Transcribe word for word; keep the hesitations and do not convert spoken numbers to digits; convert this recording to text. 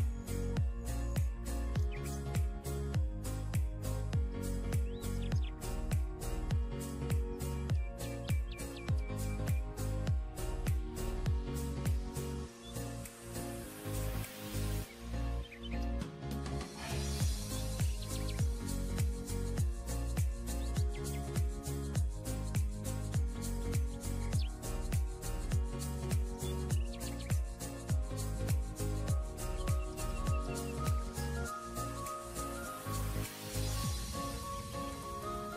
(no speech)